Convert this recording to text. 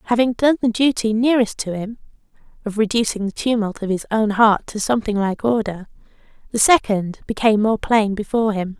having done the duty nearest to him, of reducing the tumult of his own heart to something like order, the second became more plain before him.